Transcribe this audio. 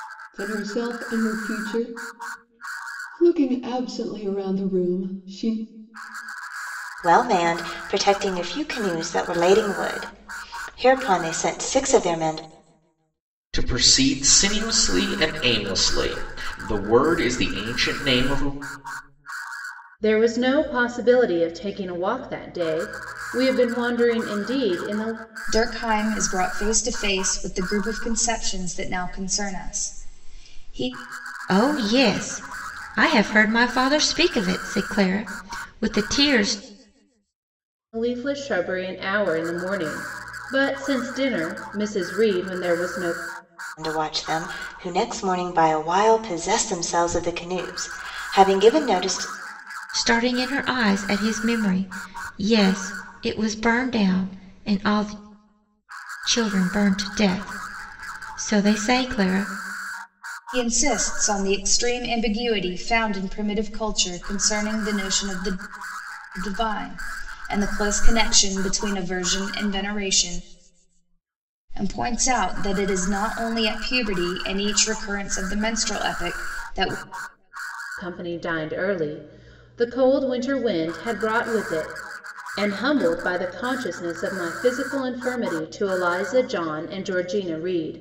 then herself and her future. Looking absently around the room, she... Well manned, protecting a few canoes that were lading wood. Hereupon they sent 6 of their men to proceed sinuously and aimlessly. The word is the ancient name of... There was no possibility of taking a walk that day. We have been wandering indeed in the... Durkheim is brought face to face with the group of conceptions that now concern us. Oh, yes. I have heard my father speak of it, said Clara, with the tears. Leafless shrubbery an hour in the morning. But since dinner, Mrs. Reed, when there was no... to watch them, who next morning by a while possessed themselves of the canoes, having given notice... starting in her eyes at his memory. Yes, it was burned down, and all the children burned to death. So they say, Clara. He insists on the extreme ambiguity found in primitive culture concerning the notion of the divine, and the close connection between aversion and veneration, and points out that it is not only at puberty and each recurrence of the menstrual epoch that company dined early. The cold winter wind had brought with it, and humbled by the consciousness of my physical infirmity, to Eliza, John, and Georgina Reed.